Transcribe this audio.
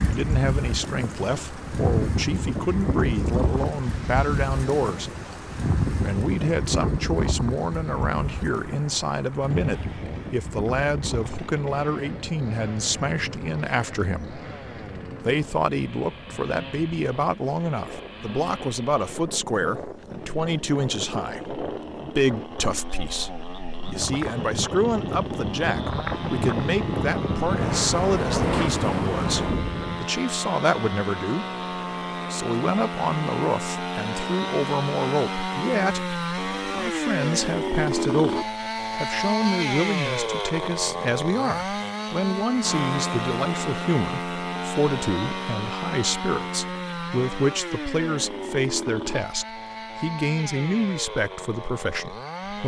Didn't have any strength left. Poor old chief, he couldn't breathe, let alone batter down doors. And we'd had some choice morning around here inside of a minute if the lads of Hook and Ladder 18 hadn't smashed in after him. They thought he'd looked for that baby about long enough. The block was about a foot square and 22 inches high. Big, tough piece. You see, and by screwing up the jack, we could make that part as solid as the keystone was. The chief saw that would never do. So we went up on the roof and threw over more rope. Yet, our friends have passed it over, have shown their willingness to take us as we are. When one sees the delightful humor, fortitude, and high spirits with which the players face their task, he gains a new respect for the profession.